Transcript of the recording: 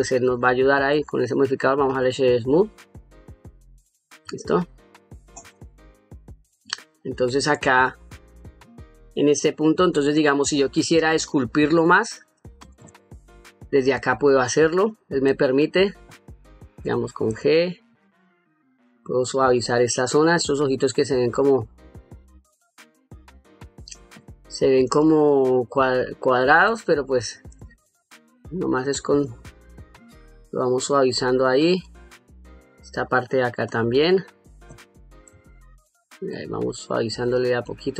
Entonces nos va a ayudar ahí con ese modificador. Vamos a darle Shade Smooth. Listo. Entonces acá en este punto, entonces digamos si yo quisiera esculpirlo más, desde acá puedo hacerlo. Él me permite, digamos con G, puedo suavizar esta zona, estos ojitos que se ven como cuadrados, pero pues nomás es con, lo vamos suavizando ahí. Esta parte de acá también. Ahí vamos suavizándole a poquito.